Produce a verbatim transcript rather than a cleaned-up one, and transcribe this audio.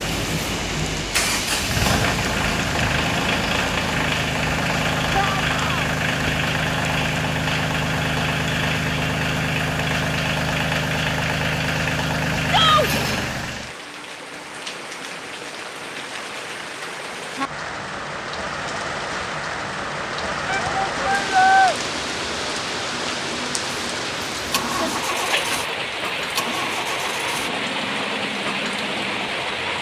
(no speech)